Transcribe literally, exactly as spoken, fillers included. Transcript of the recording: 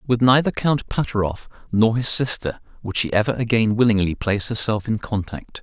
With neither Count Pateroff nor his sister would she ever again willingly place herself in contact.